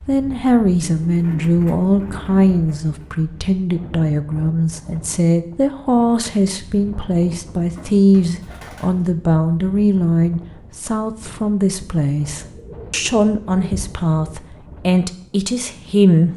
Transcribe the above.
Then Harry's man drew all kinds of pretended diagrams and said, "The horse has been placed by thieves on the boundary line south from this place, shone on his path, and it is him